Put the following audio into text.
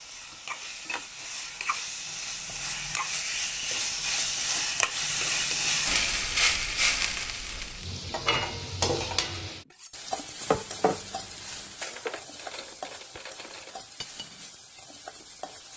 (no speech)